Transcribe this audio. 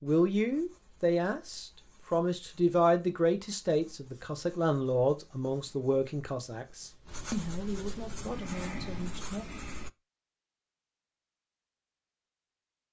"Will you," they asked, "promise to divide the great estates of the Cossack landlords amongst the working Cossacks?" "No, we would not bother her," said Michko.